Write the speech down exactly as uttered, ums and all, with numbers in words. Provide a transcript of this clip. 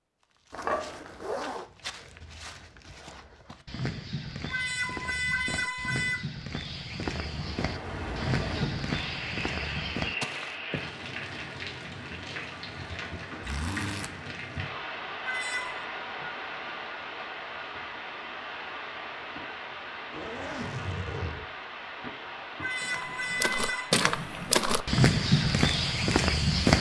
(no speech)